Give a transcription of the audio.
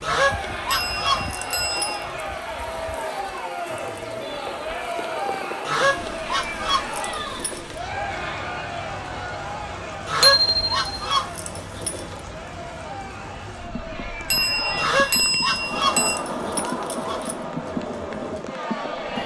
(no speech)